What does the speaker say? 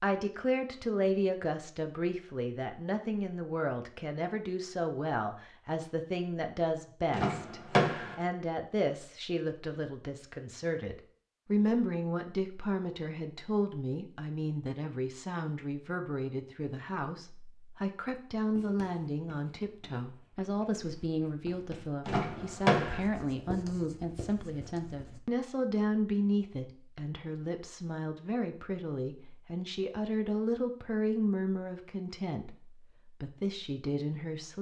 I declared to Lady Augusta briefly that nothing in the world can ever do so well as the thing that does best, and at this she looked a little disconcerted. Remembering what Dick Parmiter had told me, I mean that every sound reverberated through the house, I crept down the landing on tiptoe. As all this was being revealed to Philip, he sat apparently unmoved and simply attentive. Nestled down beneath it, and her lips smiled very prettily, and she uttered a little purring murmur of content, but this she did in her sleep.